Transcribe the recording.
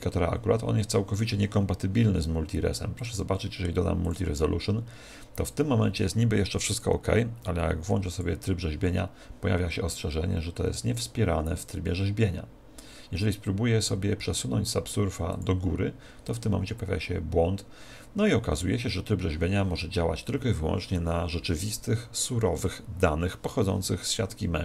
która akurat on jest całkowicie niekompatybilny z multiresem. Proszę zobaczyć, jeżeli dodam multi-resolution, to w tym momencie jest niby jeszcze wszystko ok, ale jak włączę sobie tryb rzeźbienia, pojawia się ostrzeżenie, że to jest niewspierane w trybie rzeźbienia. Jeżeli spróbuję sobie przesunąć Subsurfa do góry, to w tym momencie pojawia się błąd, no i okazuje się, że tryb rzeźbienia może działać tylko i wyłącznie na rzeczywistych, surowych danych pochodzących z siatki mesh.